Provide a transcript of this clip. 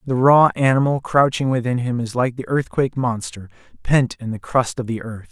The raw animal crouching within him is like the earthquake monster, pent in the crust of the earth.